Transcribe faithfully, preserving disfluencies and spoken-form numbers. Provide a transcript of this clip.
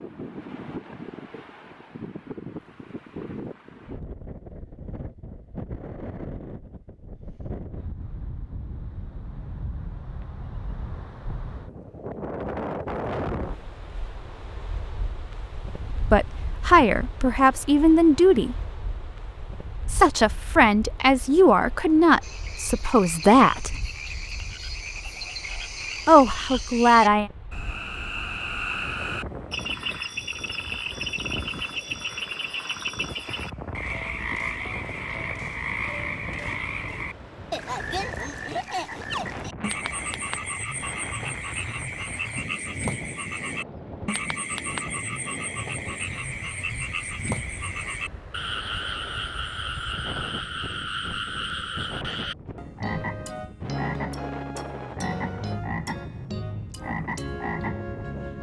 But higher, perhaps even than duty. Such a friend as you are could not suppose that. Oh, how glad I am.